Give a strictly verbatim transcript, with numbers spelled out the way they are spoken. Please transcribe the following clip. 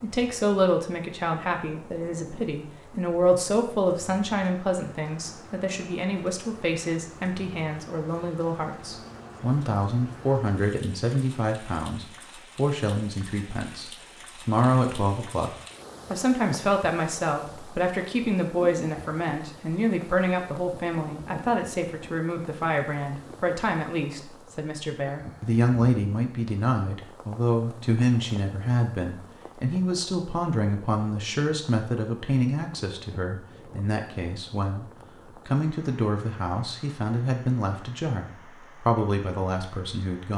It takes so little to make a child happy that it is a pity, in a world so full of sunshine and pleasant things, that there should be any wistful faces, empty hands, or lonely little hearts. One thousand four hundred and seventy-five pounds, four shillings and three pence. Tomorrow at twelve o'clock. I've sometimes felt that myself, but after keeping the boys in a ferment, and nearly burning up the whole family, I thought it safer to remove the firebrand, for a time at least, said Mister Bear. The young lady might be denied, although to him she never had been, and he was still pondering upon the surest method of obtaining access to her, in that case, when, coming to the door of the house, he found it had been left ajar, probably by the last person who had gone.